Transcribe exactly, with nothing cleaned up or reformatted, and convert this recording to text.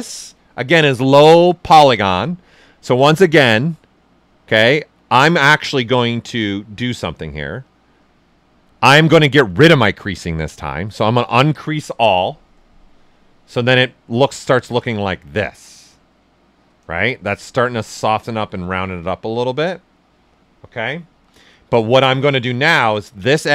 this, again, is low polygon. So once again, okay, I'm actually going to do something here. I'm going to get rid of my creasing this time. So I'm going to uncrease all. So then it looks starts looking like this. Right? That's starting to soften up and round it up a little bit. Okay? But what I'm going to do now is this